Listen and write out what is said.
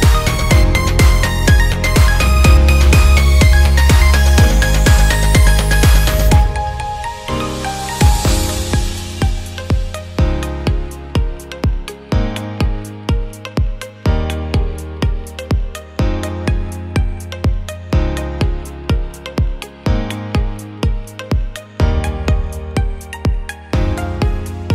(no speech)